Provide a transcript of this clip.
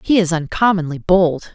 He is uncommonly bold.